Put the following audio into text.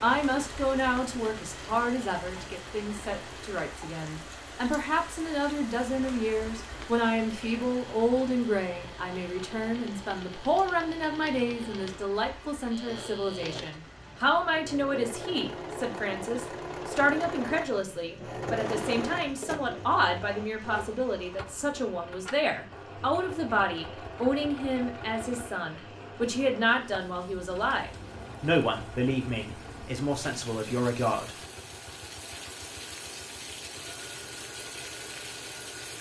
I must go now to work as hard as ever to get things set to rights again, and perhaps in another dozen of years, when I am feeble, old, and gray, I may return and spend the poor remnant of my days in this delightful center of civilization. How am I to know it is he? Said Francis, starting up incredulously, but at the same time somewhat awed by the mere possibility that such a one was there, out of the body, owning him as his son, which he had not done while he was alive. No one, believe me, is more sensible of your regard.